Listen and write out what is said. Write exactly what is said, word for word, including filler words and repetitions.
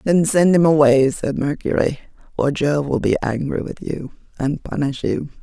then send him away, said Mercury, or Jove will be angry with you and punish you.